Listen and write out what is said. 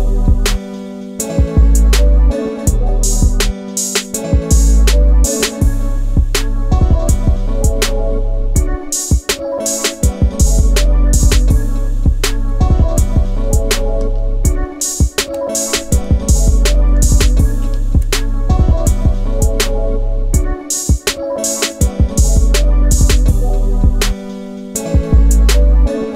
(no speech)